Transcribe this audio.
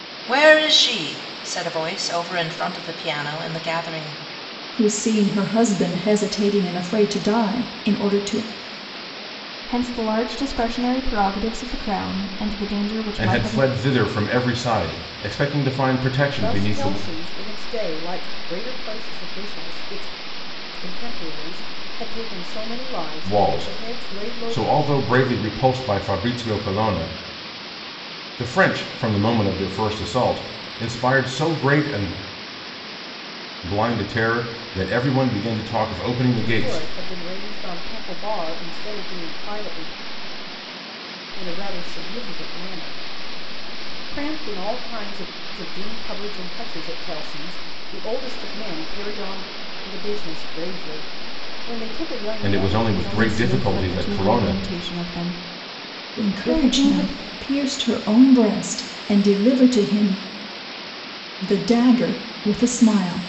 "Where is she?" said a voice over in front of the piano in the gathering. "Who's seeing her husband hesitating and afraid to die in order to..." Hence the large discretionary prerogatives of the crown, and the danger which... And had fled thither from every side, expecting to find protection beneath the... Tellson's, in its day, like greater places of business, its contemporaries, had taken so many lives... Walls. So although bravely repulsed by Fabrizio Colonna, the French, from the moment of their first assault, inspired so great and blind a terror that everyone began to talk of opening the gates. ...had been raised on Temple Bar instead of being privately in a rather significant manner. Cramped in all kinds of dim cupboards and hutches at Tellson's, the oldest of men carried on the business bravely. When they took a young and it was only with great difficulty that Colonna encouraged him, pierced her own breast, and delivered to him the dagger with a smile.